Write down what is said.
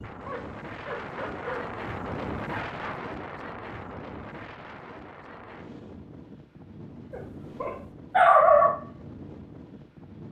(no speech)